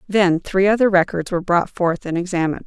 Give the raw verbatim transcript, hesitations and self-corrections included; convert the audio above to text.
Then three other records were brought forth and examined.